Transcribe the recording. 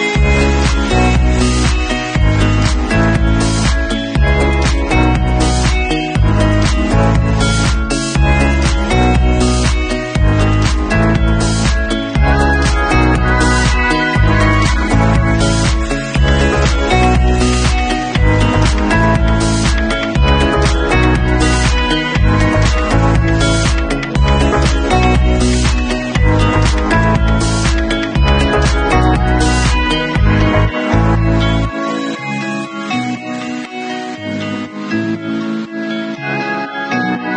(no speech)